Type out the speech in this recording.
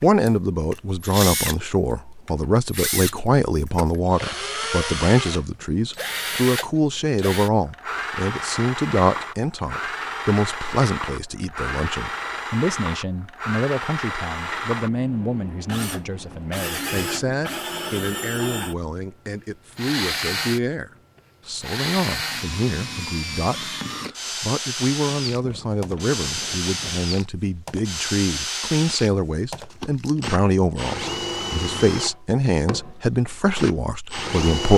One end of the boat was drawn up on the shore, while the rest of it lay quietly upon the water, but the branches of the trees threw a cool shade over all, and it seemed to Dot and Tot the most pleasant place to eat their luncheon. In this nation, in a little country town, lived a man and woman whose names were Joseph and Mary. They sat in an aerial dwelling, and it flew with them through the air. So they are from here, agreed Dot. But if we were on the other side of the river, we would find them to be big trees, clean sailor waist, and blue brownie overalls. And his face and hands had been freshly washed for the important